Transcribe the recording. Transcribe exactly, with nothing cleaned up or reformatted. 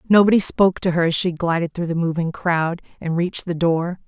Nobody spoke to her as she glided through the moving crowd and reached the door.